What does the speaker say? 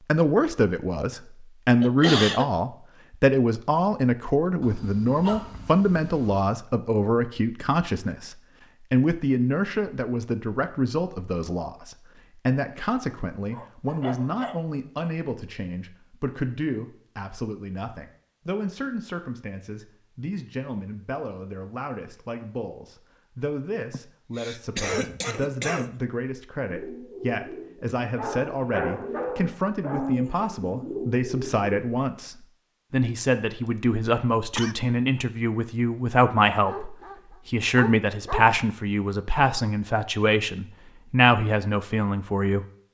And the worst of it was, and the root of it all, that it was all in accord with the normal, fundamental laws of overacute consciousness, and with the inertia that was the direct result of those laws, and that consequently one was not only unable to change, but could do absolutely nothing. Though in certain circumstances, these gentlemen bellow their loudest like bulls, though this, let us suppose, does them the greatest credit, yet, as I have said already, confronted with the impossible, they subside at once. Then he said that he would do his utmost to obtain an interview with you without my help. He assured me that his passion for you was a passing infatuation. Now he has no feeling for you.